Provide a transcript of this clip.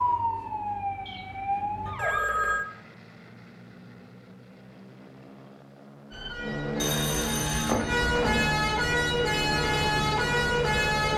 (no speech)